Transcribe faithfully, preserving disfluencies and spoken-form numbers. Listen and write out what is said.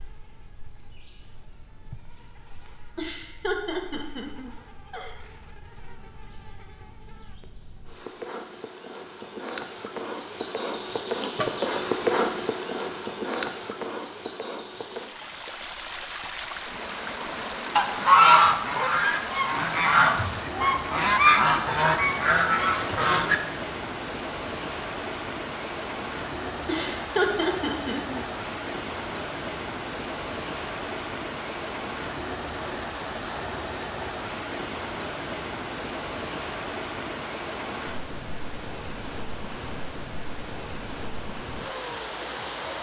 (no speech)